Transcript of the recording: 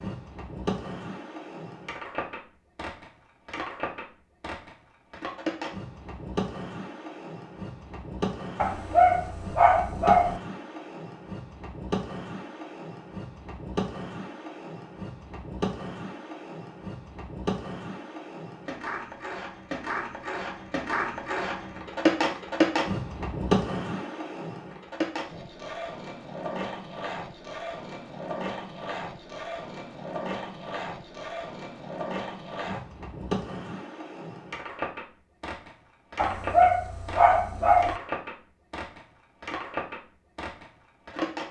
(no speech)